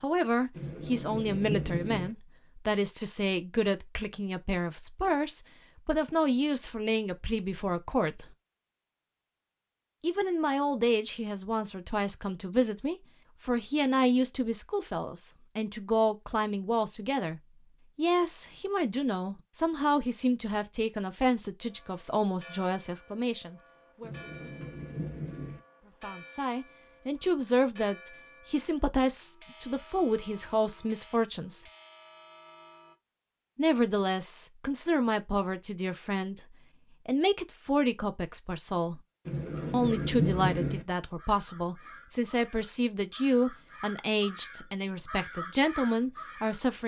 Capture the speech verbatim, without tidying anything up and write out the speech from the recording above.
However, he's only a military man, that is to say, good at clicking a pair of spurs, but of no use for laying a plea before a court. Even in my old age he has once or twice come to visit me, for he and I used to be schoolfellows, and to go climbing walls together. Yes, him I do know. Somehow he seemed to have taken offense at Chichikov's almost joyous exclamation, whereupon a profound sigh, and to observe that he sympathized to the full with his host's misfortunes. Nevertheless, consider my poverty, dear friend, and make it forty kopecks per soul. Only too delighted if that were possible, since I perceive that you, an aged and a respected gentleman, are suffering